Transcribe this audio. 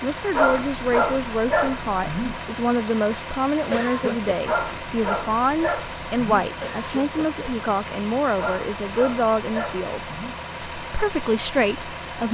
Mr. George's Raper's Roasting Hot is one of the most prominent winners of the day. He is a fawn and white, as handsome as a peacock, and moreover is a good dog in the field. It's perfectly straight,